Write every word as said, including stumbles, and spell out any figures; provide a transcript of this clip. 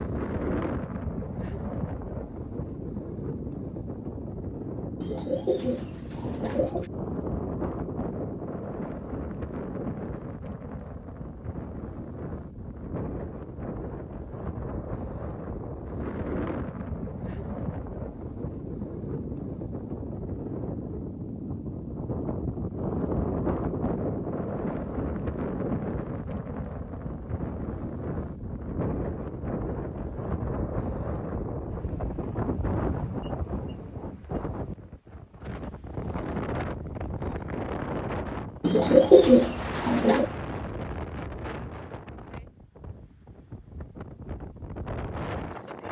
(no speech)